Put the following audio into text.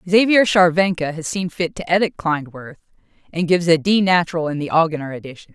Xavier Scharwenka has seen fit to edit Klindworth and gives a D natural in the Augener edition.